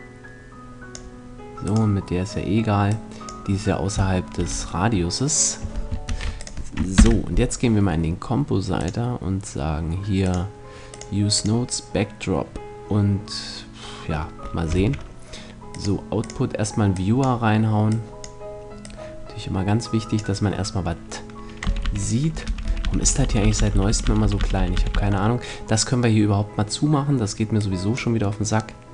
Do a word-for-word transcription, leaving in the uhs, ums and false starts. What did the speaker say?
So, mit der ist ja egal. Die ist ja außerhalb des Radiuses. So, und jetzt gehen wir mal in den Compositor und sagen hier Use Nodes Backdrop. Und ja, mal sehen. So, Output erstmal einen Viewer reinhauen. Natürlich immer ganz wichtig, dass man erstmal was sieht. Warum ist das hier eigentlich seit neuestem immer so klein? Ich habe keine Ahnung. Das können wir hier überhaupt mal zumachen. Das geht mir sowieso schon wieder auf den Sack.